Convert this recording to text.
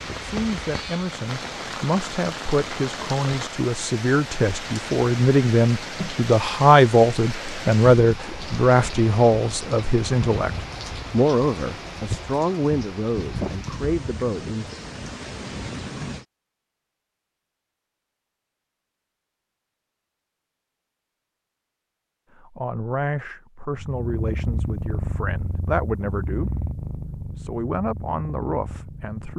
It seems that Emerson must have put his cronies to a severe test before admitting them to the high-vaulted and rather drafty halls of his intellect. Moreover, a strong wind arose and carried the boat into on rash personal relations with your friend. That would never do. So we went up on the roof and threw